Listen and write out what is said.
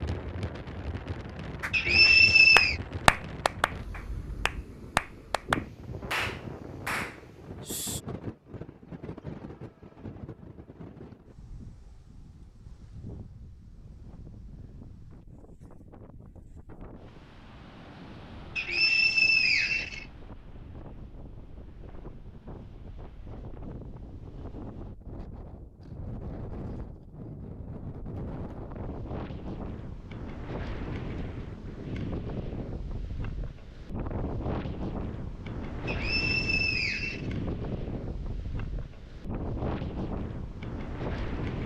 (no speech)